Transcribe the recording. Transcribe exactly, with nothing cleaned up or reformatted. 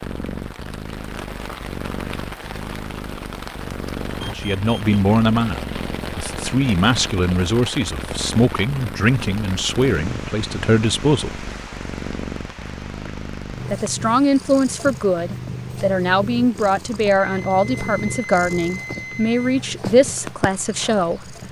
She had not been born a man, with three masculine resources of smoking, drinking and swearing placed at her disposal. That the strong influence for good that are now being brought to bear on all departments of gardening may reach this class of show